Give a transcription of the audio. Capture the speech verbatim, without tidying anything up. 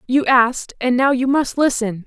You asked, and now you must listen.